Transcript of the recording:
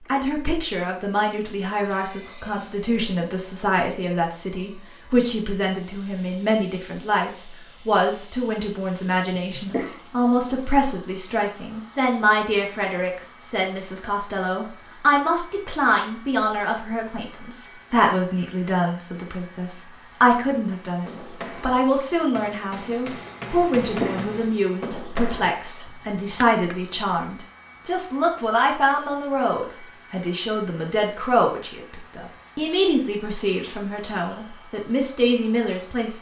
And her picture of the minutely hierarchical constitution of the society of that city, which she presented to him in many different lights, was, to Winterbourne's imagination, almost oppressively striking. "Then, my dear Frederick," said Mrs. Costello, "I must decline the honour of her acquaintance." "That was neatly done," said the Princess. "I couldn't have done it, but I will soon learn how to." Poor Winterbourne was amused, perplexed, and decidedly charmed. "Just look what I found on the road!" and he showed them a dead crow which he had picked up. He immediately perceived from her tone that Miss Daisy Miller's place